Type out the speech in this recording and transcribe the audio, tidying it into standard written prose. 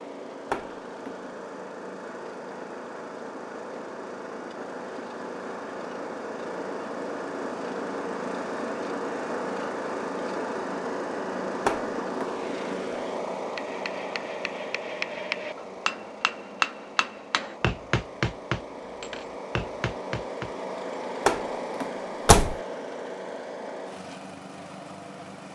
(no speech)